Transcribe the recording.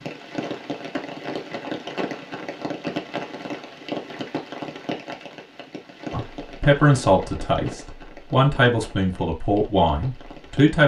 Pepper and salt to taste. 1 tablespoonful of port wine. 2